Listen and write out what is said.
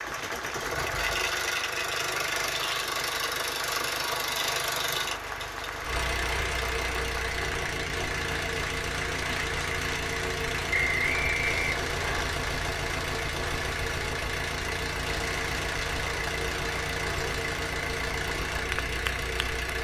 (no speech)